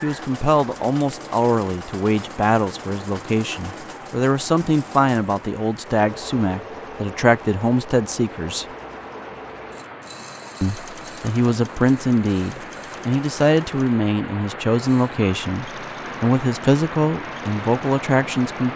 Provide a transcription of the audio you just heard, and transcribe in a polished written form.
He was compelled almost hourly to wage battles for his location, for there was something fine about the old stag sumac that attracted homestead seekers. That he was a prince indeed, and he decided to remain in his chosen location, and with his physical and vocal attractions